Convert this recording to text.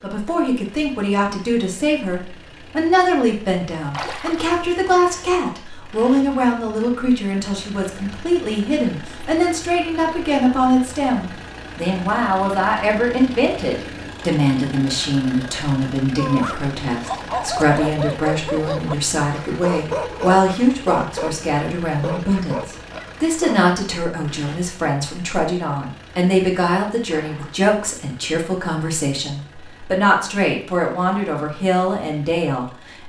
But before he could think what he ought to do to save her, another leaf bent down and captured the glass cat, rolling around the little creature until she was completely hidden and then straightened up again upon its stem. "Then why was I ever invented?" demanded the machine in a tone of indignant protest. Scrubby underbrush grew on either side of the way, while huge rocks were scattered around in abundance. This did not deter Ojo and his friends from trudging on, and they beguiled the journey with jokes and cheerful conversation. But not straight, for it wandered over hill and dale,